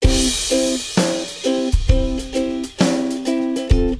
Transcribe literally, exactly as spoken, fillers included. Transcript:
(no speech)